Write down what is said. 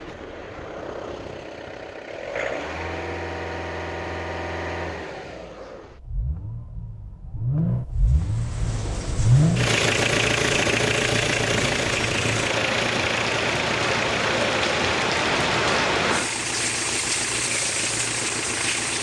(no speech)